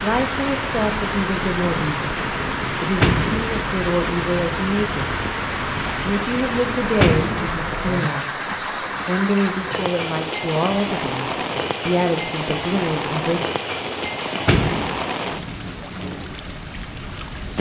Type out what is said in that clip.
Life in itself is neither good nor evil. It is a sea of good or evil as you make it. And if you have lived a day, you have seen life. One day is equal in light to all other days, the attitude that glitters and breaks